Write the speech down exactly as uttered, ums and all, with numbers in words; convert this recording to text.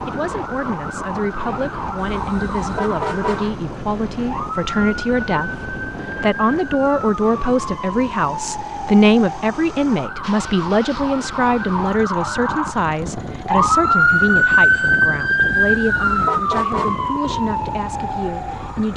It wasn't ordinance of the Republic, one and indivisible, of liberty, equality, fraternity, or death, that on the door or doorpost of every house, the name of every inmate must be legibly inscribed in letters of a certain size at a certain convenient height from the ground. Lady of Honor, which I have been foolish enough to ask of you, and you